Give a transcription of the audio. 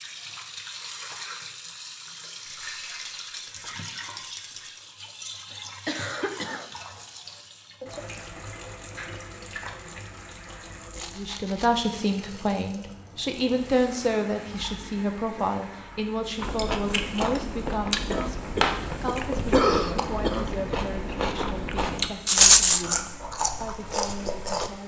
Natasha seemed to faint. She even turned so that he should see her profile, in what she thought was its most becoming clasp. Countess Mizgish had quite deserved her reputation of being a fascinating woman. Spike exaggerated her hair